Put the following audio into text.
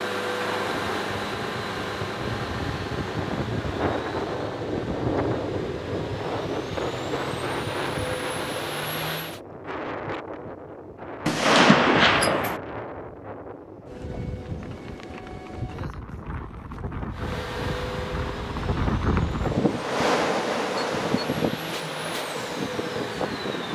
(no speech)